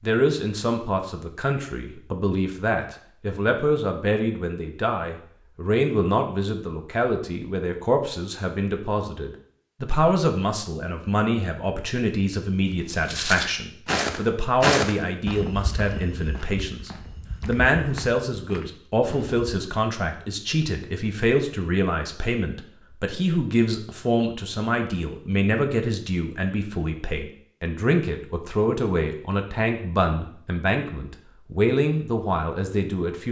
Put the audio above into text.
There is in some parts of the country a belief that if lepers are buried when they die, rain will not visit the locality where their corpses have been deposited. The powers of muscle and of money have opportunities of immediate satisfaction, but the power of the ideal must have infinite patience. The man who sells his goods or fulfills his contract is cheated if he fails to realize payment, but he who gives form to some ideal may never get his due and be fully paid, and drink it or throw it away on a tank bund embankment, wailing the while as they do at funerals.